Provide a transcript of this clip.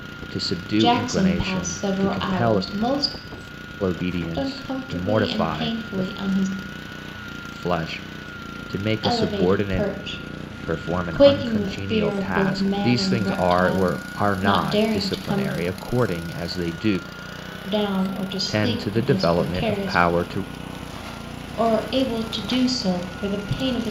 to subdue inclination, to compel obedience, to mortify flesh, to make a subordinate perform an uncongenial task. These things are or are not disciplinary, according as they do tend to the development of power to, or able to do so for the pain of